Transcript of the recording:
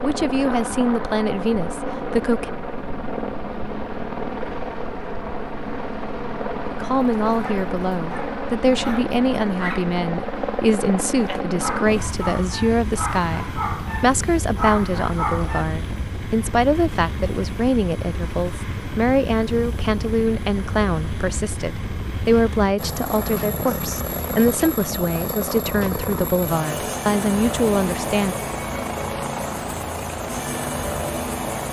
Which of you has seen the planet Venus, the calming all here below? That there should be any unhappy men is in sooth a disgrace to the azure of the sky. Maskers abounded on the boulevard. In spite of the fact that it was raining at intervals, Merry Andrew, Pantaloon, and Clown persisted. They were obliged to alter their course, and the simplest way was to turn through the boulevard, as a mutual understanding.